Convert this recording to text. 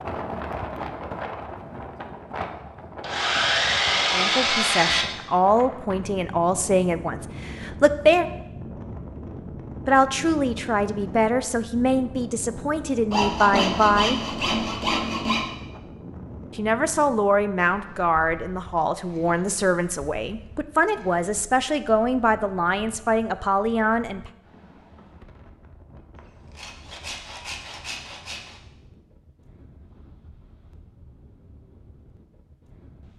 Procession, all pointing and all saying at once, "Look there! But I'll truly try to be better, so he mayn't be disappointed in me by and by." She never saw Laurie mount guard in the hall to warn the servants away. What fun it was, especially going by the lions fighting Apollyon and...